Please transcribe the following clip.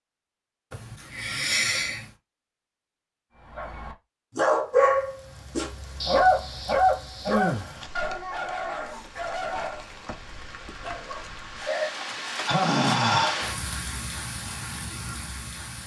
(no speech)